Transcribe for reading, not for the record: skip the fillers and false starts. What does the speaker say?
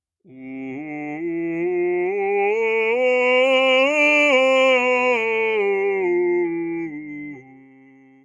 (no speech)